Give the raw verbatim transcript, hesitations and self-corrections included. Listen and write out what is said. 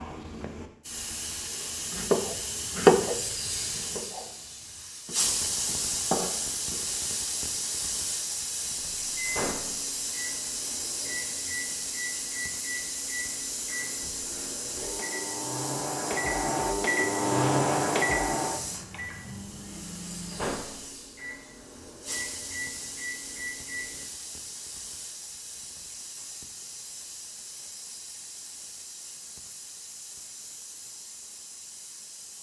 (no speech)